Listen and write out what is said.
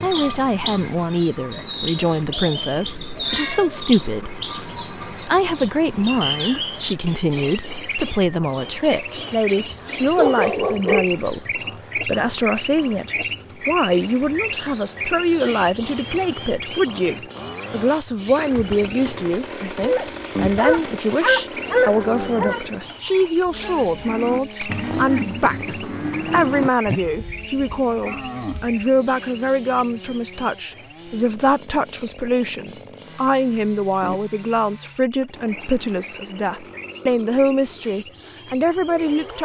"I wish I hadn't one either," rejoined the Princess. "It is so stupid. I have a great mind," she continued, "to play them all a trick." "Lady, your life is invaluable. But as to our saving it, why, you would not have us throw you alive into the plague pit, would you? A glass of wine would be of use to you, I think. And then, if you wish, I will go for a doctor." "Sheathe your swords, my lords, and back, every man of you!" He recoiled, and drew back her very garments from his touch, as if that touch was pollution, eyeing him the while with a glance frigid and pitiless as death. Explained the whole mystery, and everybody looked